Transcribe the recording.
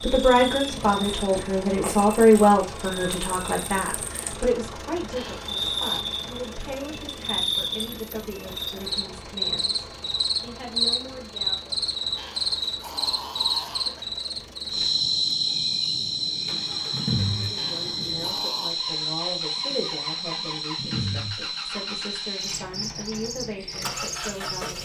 But the bridegroom's father told her that it was all very well for her to talk like that, but it was quite different from his father, who would pay with his head for any disobedience to the king's commands. He had no more doubt. The wall of the citadel had been reconstructed, said the sister of the son, and the youth obeyed her, but still without